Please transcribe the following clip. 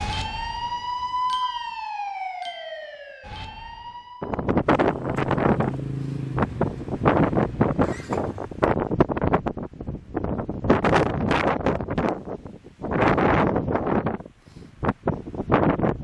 (no speech)